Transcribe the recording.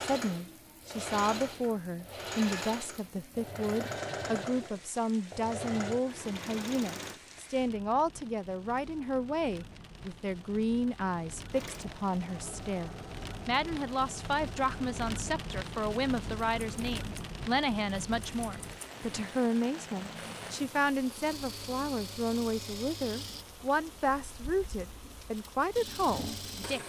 Suddenly, she saw before her, in the dusk of the thick wood, a group of some dozen wolves and hyenas, standing all together right in her way, with their green eyes fixed upon her stare. Madden had lost 5 drachmas on Scepter for a whim of the rider's name, Lenehan as much more. But to her amazement, she found instead of a flower thrown away to wither, one fast-rooted and quite at home. Dick,